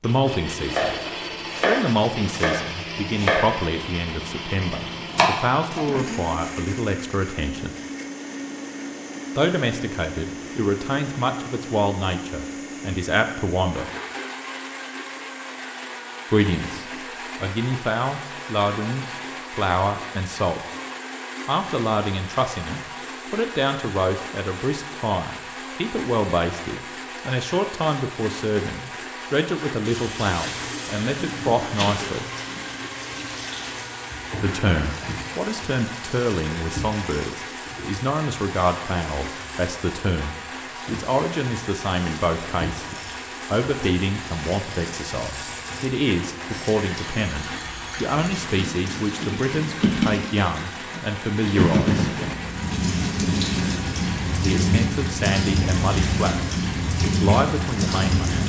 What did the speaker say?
The moulting season. During the moulting season, beginning properly at the end of September, the fowls will require a little extra attention. Though domesticated, it retains much of its wild nature and is apt to wander. Ingredients: a guinea fowl, lardons, flour and salt. After larding and trussing it, put it down to roast at a brisk fire. Keep it well basted, and a short time before serving, dredge it with a little flour and let it froth nicely. The term, what is termed turling with songbirds, is known as regard fowl, that's the term. Its origin is the same in both cases, overfeeding and want of exercise. It is, according to Pennant, the only species which the Britons could take young and familiarise to the extensive sandy and muddy flats which lie between the mainland